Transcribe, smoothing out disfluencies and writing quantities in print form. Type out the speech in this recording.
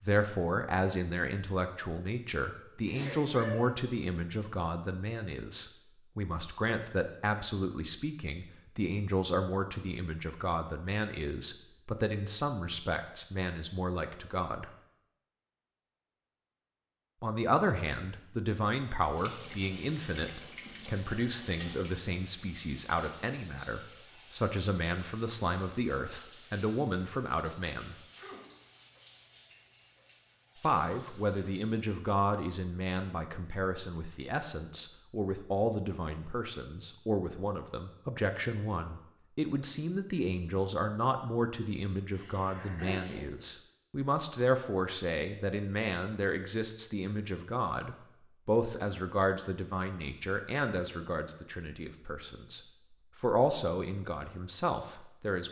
Therefore, as in their intellectual nature, the angels are more to the image of God than man is, we must grant that, absolutely speaking, the angels are more to the image of God than man is, but that in some respects man is more like to God. On the other hand, the divine power, being infinite, can produce things of the same species out of any matter, such as a man from the slime of the earth, and a woman from out of man. 5. Whether the image of God is in man by comparison with the essence, or with all the divine persons, or with one of them. Objection 1. It would seem that the angels are not more to the image of God than man is. We must therefore say that in man there exists the image of God, both as regards the divine nature and as regards the Trinity of persons. For also in God himself there is